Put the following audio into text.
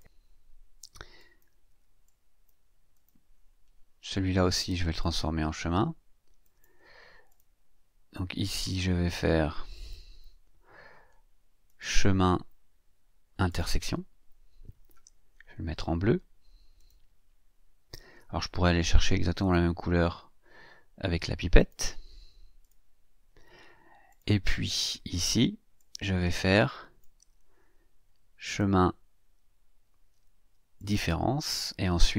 Celui-là aussi, je vais le transformer en chemin. Donc ici, je vais faire chemin intersection. Je vais le mettre en bleu. Alors je pourrais aller chercher exactement la même couleur avec la pipette. Et puis ici, je vais faire chemin différence et ensuite